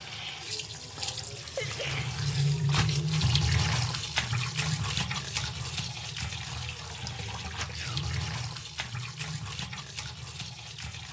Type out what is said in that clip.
(no speech)